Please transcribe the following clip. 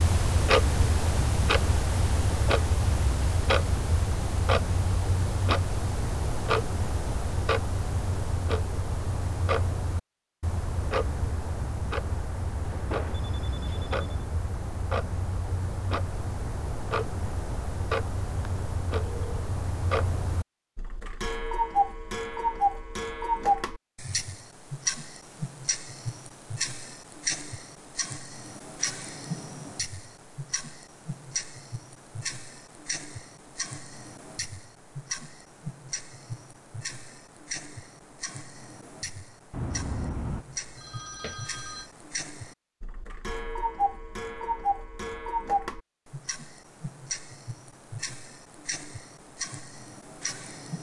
(no speech)